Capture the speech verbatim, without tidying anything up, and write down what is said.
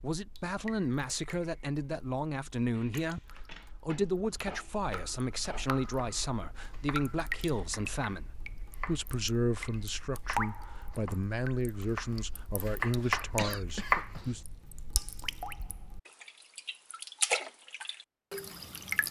Was it battle and massacre that ended that long afternoon here? Or did the woods catch fire some exceptionally dry summer, leaving black hills and famine? It was preserved from destruction by the manly exertions of our English tars, whose